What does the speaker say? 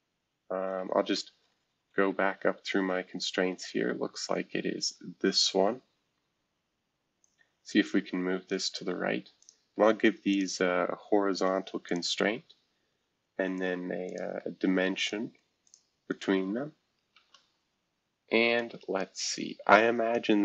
I'll just go back up through my constraints here. It looks like it is this one. See if we can move this to the right. And I'll give these a horizontal constraint and then a dimension between them. And let's see, I imagine